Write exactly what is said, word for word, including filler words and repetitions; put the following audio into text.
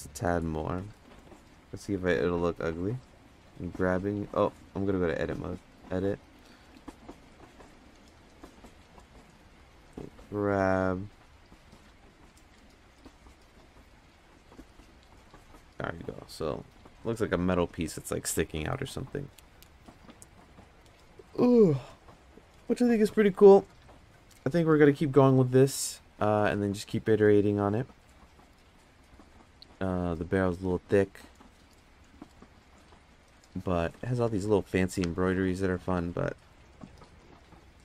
a tad more. Let's see if I, it'll look ugly. I'm grabbing. Oh, I'm gonna go to edit mode. Edit. Grab. There you go. So, looks like a metal piece that's like sticking out or something. Ooh, which I think is pretty cool. I think we're gonna keep going with this, uh, and then just keep iterating on it. Uh, the barrel's a little thick, but it has all these little fancy embroideries that are fun. But